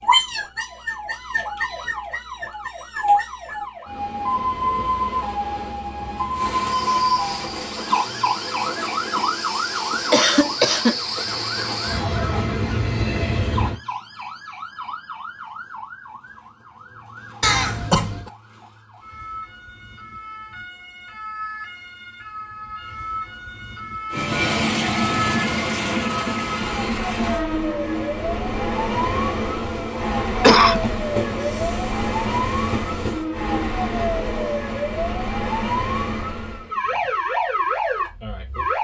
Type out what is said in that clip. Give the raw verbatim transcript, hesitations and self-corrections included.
All right.